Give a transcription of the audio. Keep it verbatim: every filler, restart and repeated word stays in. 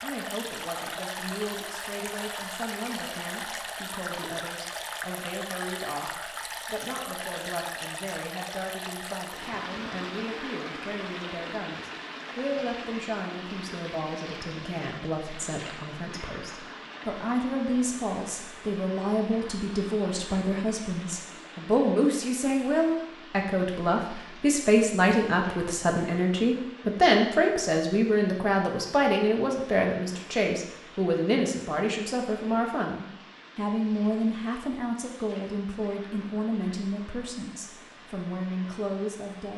I had hoped it wasn't just a mule that strayed away from some lumber camp, he told the others, and they hurried off, but not before Bluff and Jerry had darted inside the cabin and reappeared carrying their guns. We'll let them shine a few snowballs at a tin can, Bluff had said on a fence post. For either of these falls, they were liable to be divorced by their husbands. A bull moose, you say, Will? Echoed Bluff, his face lighting up with sudden energy. But then Frank says we were in the crowd that was fighting, and it wasn't fair that Mister Chase, who was an innocent party, should suffer from our fun. Having more than half an ounce of gold employed in ornamenting their persons, from wearing clothes of dead